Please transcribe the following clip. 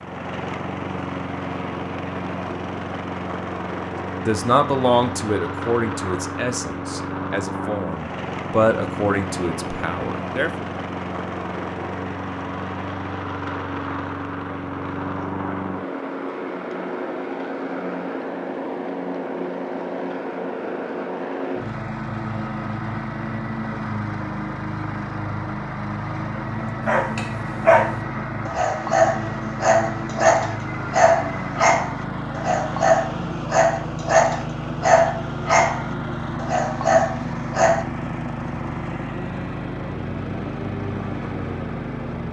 does not belong to it according to its essence as a form, but according to its power. Therefore,